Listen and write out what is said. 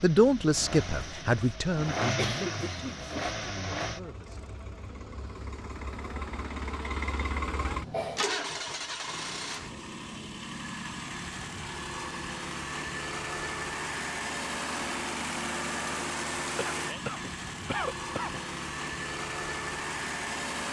The dauntless skipper had returned from the